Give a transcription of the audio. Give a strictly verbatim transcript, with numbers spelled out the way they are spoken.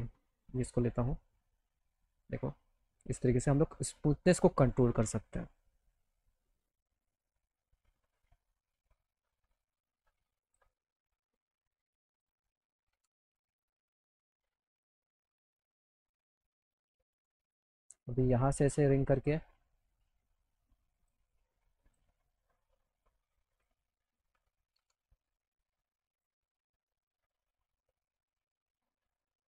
इसको लेता हूँ, देखो इस तरीके से हम लोग स्मूथनेस को कंट्रोल कर सकते हैं। अभी यहाँ से ऐसे रिंग करके